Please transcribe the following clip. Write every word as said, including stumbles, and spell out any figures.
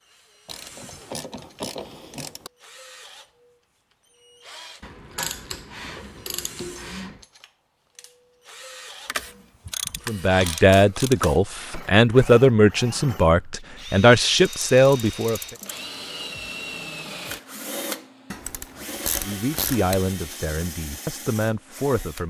From Baghdad to the Gulf, and with other merchants embarked, and our ship sailed before a... We reached the island of Serendib, cast the man forth of her